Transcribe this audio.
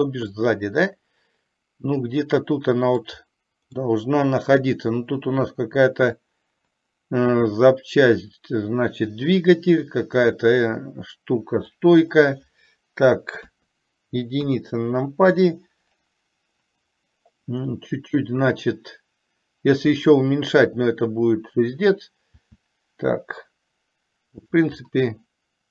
бишь сзади, да? Ну, где-то тут она вот должна находиться. Ну, тут у нас какая-то запчасть, значит, двигатель, какая-то штука, стойка. Так, единица на нампаде. Чуть-чуть, значит, если еще уменьшать, но это будет пиздец. Так, в принципе,